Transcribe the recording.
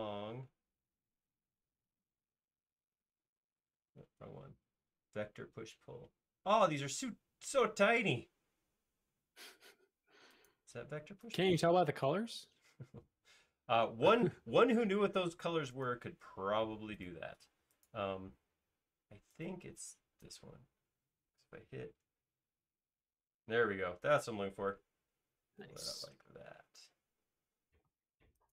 long. Wrong one. Vector push-pull. Oh, these are so tiny. Is that vector push-pull? Can you tell by the colors? One who knew what those colors were could probably do that. I think it's this one. If I hit, there we go. That's what I'm looking for. Nice. Like that.